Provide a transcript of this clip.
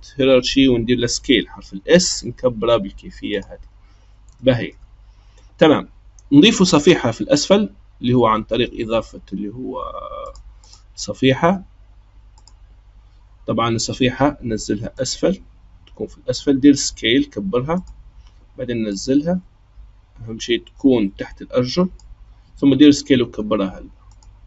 هيرارشي وندير له سكيل حرف الاس نكبره بالكيفية هذه بهي. تمام. نضيف صفيحة في الأسفل اللي هو عن طريق إضافة اللي هو صفيحة. طبعا الصفيحة ننزلها أسفل، تكون في الأسفل، دير سكيل كبرها، بعدين ننزلها، أهم شيء تكون تحت الأرجل، ثم دير سكيل وكبرها هلا.